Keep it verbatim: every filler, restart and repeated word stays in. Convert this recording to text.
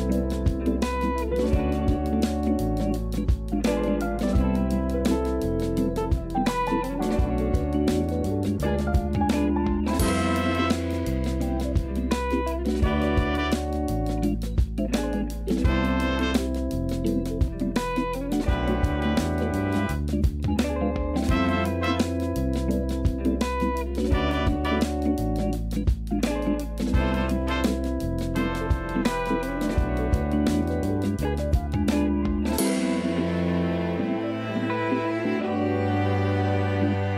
(no speech)